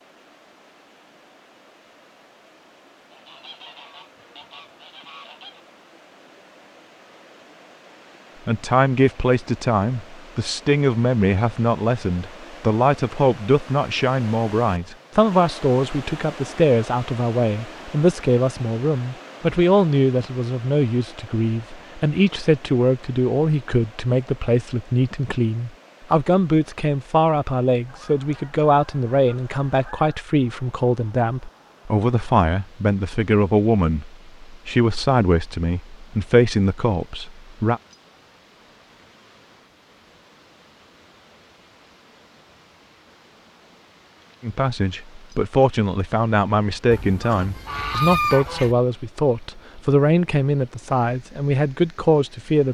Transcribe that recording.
And time gave place to time, the sting of memory hath not lessened, the light of hope doth not shine more bright. Some of our stores we took up the stairs out of our way, and this gave us more room, but we all knew that it was of no use to grieve, and each set to work to do all he could to make the place look neat and clean. Our gum boots came far up our legs, so that we could go out in the rain and come back quite free from cold and damp. Over the fire bent the figure of a woman. She was sideways to me, and facing the corpse, wrapped. In passage, but fortunately found out my mistake in time. It was not built so well as we thought, for the rain came in at the sides, and we had good cause to fear that